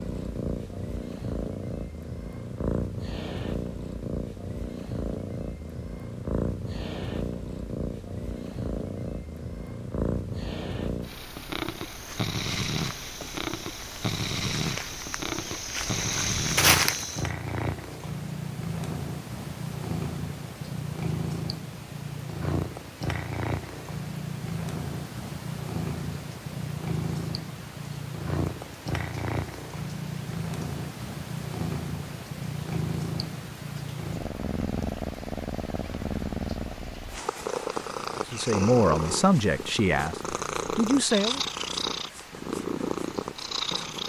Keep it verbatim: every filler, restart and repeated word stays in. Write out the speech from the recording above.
Say more on the subject, she asked. Did you sail?